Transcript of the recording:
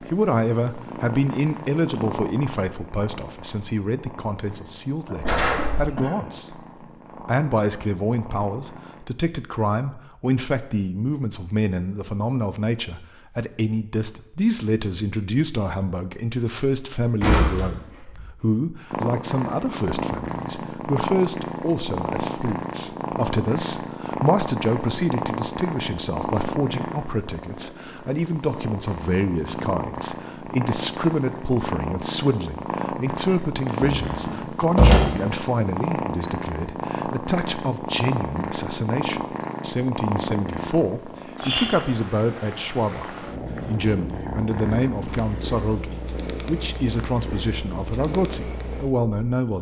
He would, however, have been ineligible for any faithful post office, since he read the contents of sealed letters at a glance, and by his clairvoyant powers detected crime, or in fact the movements of men and the phenomena of nature, at any distance. These letters introduced our humbug into the first families of Rome, who, like some other first families, were first also as fools. After this, Master Joe proceeded to distinguish himself by forging opera tickets and even documents of various kinds, indiscriminate pilfering and swindling, interpreting visions, conjuring, and finally, it is declared, a touch of genuine assassination. In 1774, he took up his abode at Schwabach in Germany under the name of Count Zarogi, which is a transposition of Ragozzi, a well-known noble.